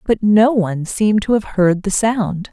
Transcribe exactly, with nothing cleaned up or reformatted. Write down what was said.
but no one seemed to have heard the sound.